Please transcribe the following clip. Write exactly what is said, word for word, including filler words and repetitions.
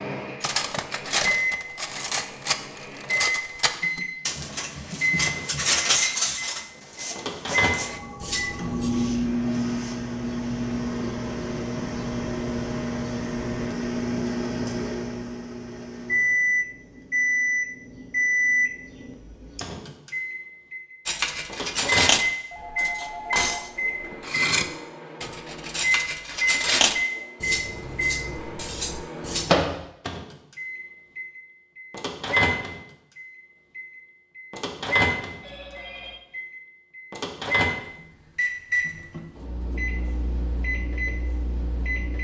(no speech)